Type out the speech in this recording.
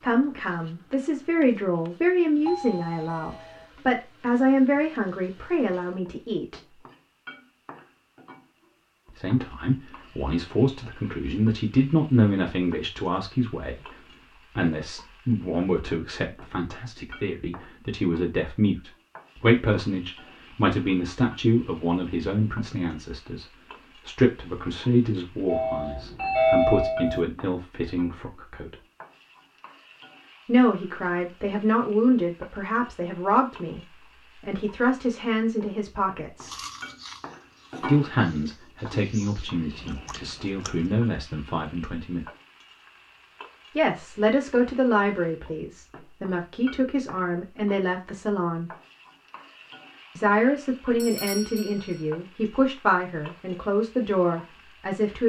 Come, come, this is very droll, very amusing, I allow, but as I am very hungry, pray allow me to eat. At the same time, one is forced to the conclusion that he did not know enough English to ask his way, unless one were to accept the fantastic theory that he was a deaf mute. The great personage might have been the statue of one of his own princely ancestors, stripped of a crusader's war harness and put into an ill-fitting frock coat. No, he cried, they have not wounded, but perhaps they have robbed me. And he thrust his hands into his pockets. Gill's hands had taken the opportunity to steal through no less than 25 minutes. Yes, let us go to the library, please. The Marquis took his arm, and they left the salon. Desirous of putting an end to the interview, he pushed by her and closed the door as if to